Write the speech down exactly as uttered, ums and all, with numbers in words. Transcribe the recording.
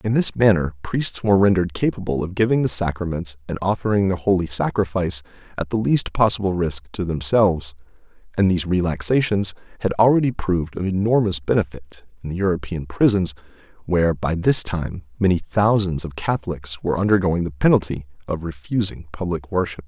In this manner, priests were rendered capable of giving the sacraments and offering the holy sacrifice at the least possible risk to themselves, and these relaxations had already proved of enormous benefit in the European prisons, where by this time many thousands of Catholics were undergoing the penalty of refusing public worship.